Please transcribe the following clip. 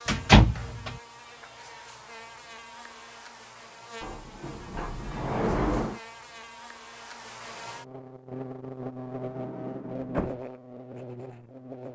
(no speech)